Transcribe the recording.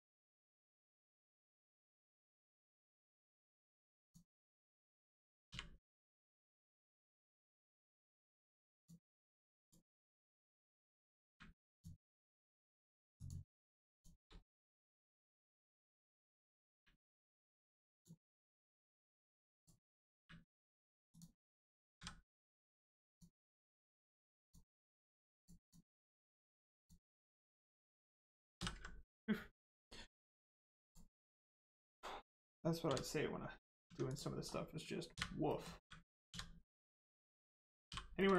That's what I say when I'm doing some of this stuff. It's just woof. Anywhere